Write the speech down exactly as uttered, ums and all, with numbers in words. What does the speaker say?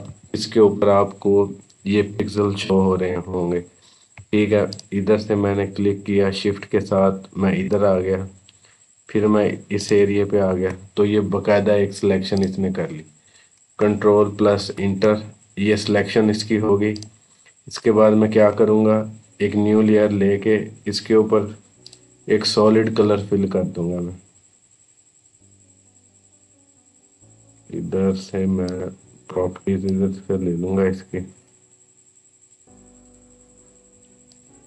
इसके ऊपर आपको ये पिक्सल शो हो रहे होंगे। ठीक है, इधर से मैंने क्लिक किया, शिफ्ट के साथ मैं इधर आ गया, फिर मैं इस एरिया पे आ गया, तो ये बाकायदा एक सिलेक्शन इसने कर ली। कंट्रोल प्लस इंटर, ये सिलेक्शन इसकी हो गई। इसके बाद मैं क्या करूँगा, एक न्यू लेयर लेके इसके ऊपर एक सॉलिड कलर फिल कर दूंगा। मैं इधर से मैं प्रॉपर्टीज इधर से ले लूँगा इसकी,